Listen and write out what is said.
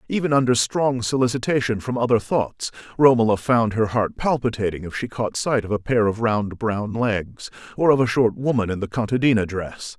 Even under strong solicitation from other thoughts, Romola found her heart palpitating if she caught sight of a pair of round brown legs, or of a short woman in the contadina dress.